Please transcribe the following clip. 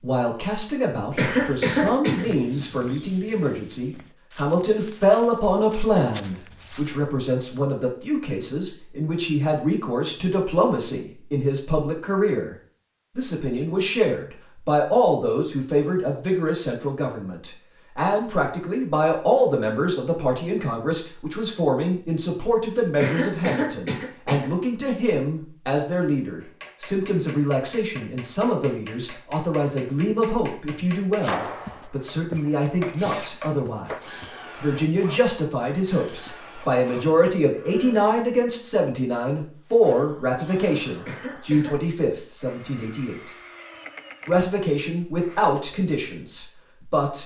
While casting about for some means for meeting the emergency, Hamilton fell upon a plan, which represents one of the few cases in which he had recourse to diplomacy in his public career. This opinion was shared by all those who favored a vigorous central government, and practically by all the members of the party in Congress which was forming in support of the measures of Hamilton, and looking to him as their leader. Symptoms of relaxation in some of the leaders authorize a gleam of hope if you do well, but certainly I think not otherwise. Virginia justified his hopes by a majority of 89 against 79 for ratification, June 25, 1788. Ratification without conditions, but